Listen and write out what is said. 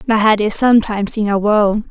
My head is sometimes in a whirl.